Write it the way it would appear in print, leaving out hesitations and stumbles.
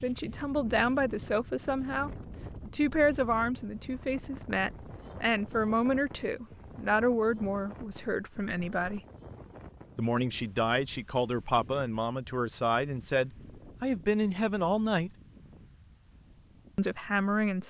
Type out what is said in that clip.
Then she tumbled down by the sofa somehow. The 2 pairs of arms and the 2 faces met, and for a moment or 2, not a word more was heard from anybody. The morning she died, she called her papa and mamma to her side and said, "I have been in heaven all night." Of hammering and